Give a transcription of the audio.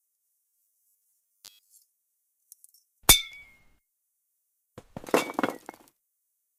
(no speech)